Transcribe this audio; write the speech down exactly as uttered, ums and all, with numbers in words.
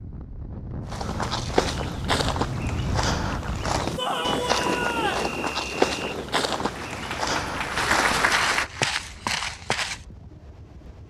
(no speech)